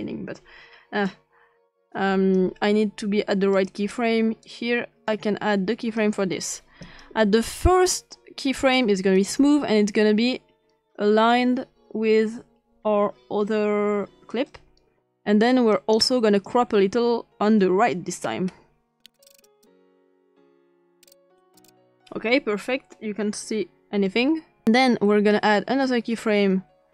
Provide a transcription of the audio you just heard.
but I need to be at the right keyframe. Here I can add the keyframe for this. At the first keyframe is going to be smooth and it's going to be aligned with our other clip. And then we're also going to crop a little on the right this time. Okay, perfect. You can't see anything. And then we're going to add another keyframe